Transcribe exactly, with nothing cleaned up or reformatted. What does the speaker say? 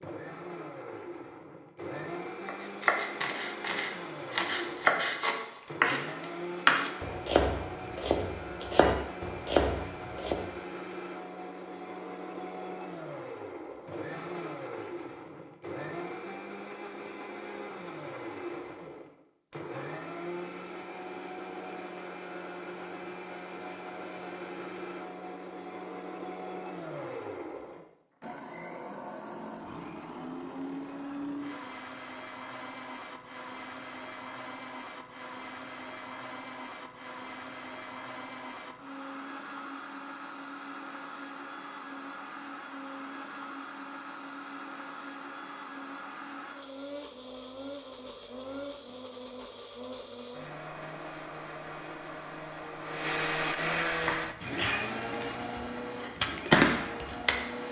(no speech)